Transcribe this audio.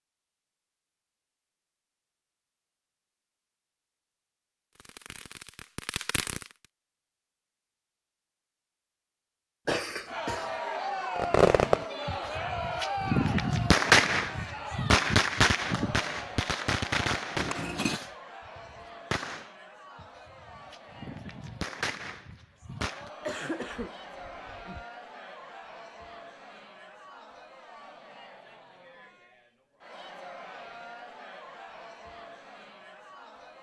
(no speech)